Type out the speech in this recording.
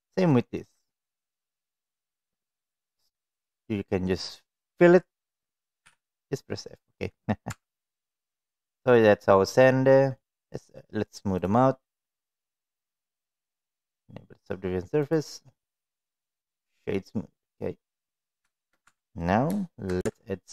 Same with this. You can just fill it. Just press F. Okay. So that's our sender. Let's smooth them out. Enable subdivision surface. Shade smooth. Okay. Now let's add